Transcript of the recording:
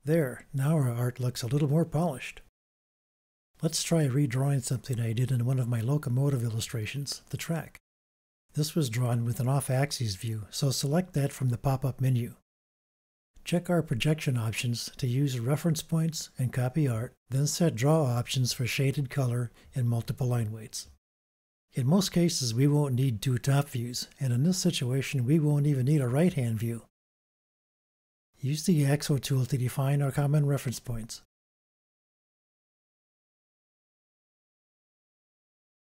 There, now our art looks a little more polished. Let's try redrawing something I did in one of my locomotive illustrations, the track. This was drawn with an off-axis view, so select that from the pop-up menu. Check our projection options to use reference points and copy art, then set draw options for shaded color and multiple line weights. In most cases, we won't need 2 top views, and in this situation, we won't even need a right-hand view. Use the Axo tool to define our common reference points.